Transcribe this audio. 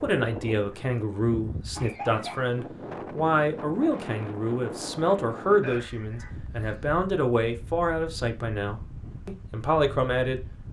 What an idea of a kangaroo, sniffed Dot's friend. Why, a real kangaroo would have smelt or heard those humans and have bounded away far out of sight by now. And Polychrome added,